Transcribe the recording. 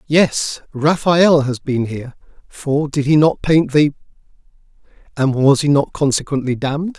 Yes, Raphael has been here, for did he not paint the... And was he not consequently damned?